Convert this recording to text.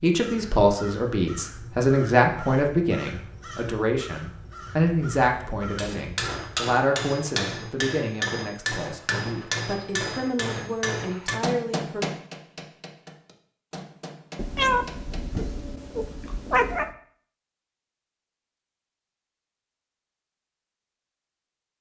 Each of these pulses or beats has an exact point of beginning, a duration, and an exact point of ending, the latter coincident with the beginning of the next pulse or beat. But if criminals were entirely